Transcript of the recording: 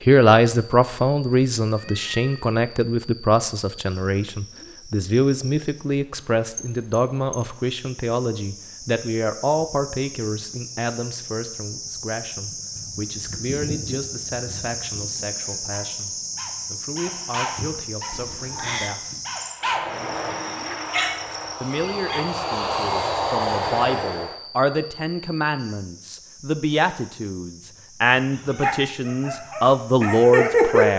Here lies the profound reason of the chain connected with the process of generation. This view is mythically expressed in the dogma of Christian theology that we are all partakers in Adam's first transgression, which is clearly just the satisfaction of sexual passion, and through it are guilty of suffering and death. Familiar instances from the Bible are the Ten Commandments, the Beatitudes, and the petitions of the Lord's Prayer.